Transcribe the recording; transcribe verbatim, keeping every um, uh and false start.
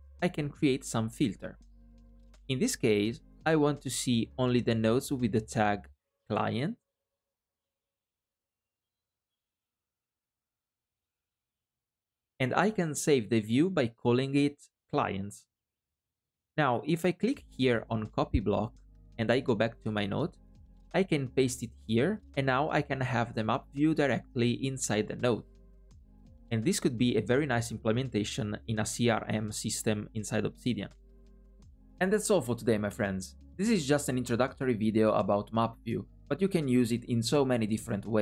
I can create some filter. In this case, I want to see only the nodes with the tag client. And I can save the view by calling it clients. Now, if I click here on copy block and I go back to my node, I can paste it here, and now I can have the map view directly inside the node. And this could be a very nice implementation in a C R M system inside Obsidian. And that's all for today, my friends. This is just an introductory video about map view, but you can use it in so many different ways.